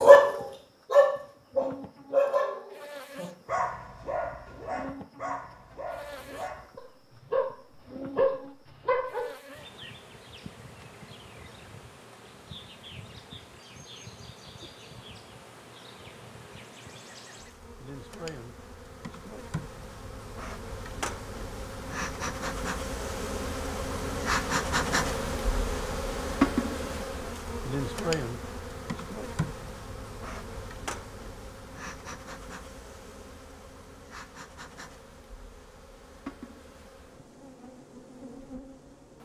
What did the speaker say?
(no speech)